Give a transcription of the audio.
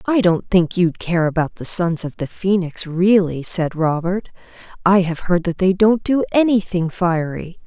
"I don't think you'd care about the Sons of the Phoenix, really," said Robert. "I have heard that they don't do anything fiery."